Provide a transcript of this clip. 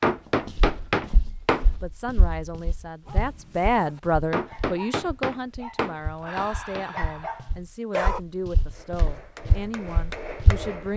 But Sunrise only said, "That's bad, brother, but you shall go hunting tomorrow, and I'll stay at home and see what I can do with the stove. Anyone who should bring